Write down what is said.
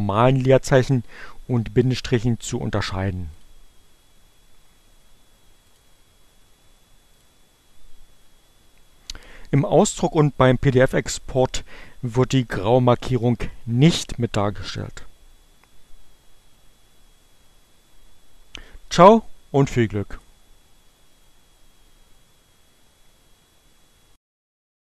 normalen Leerzeichen und Bindestrichen zu unterscheiden. Im Ausdruck und beim PDF-Export wird die graue Markierung nicht mit dargestellt. Ciao und viel Glück!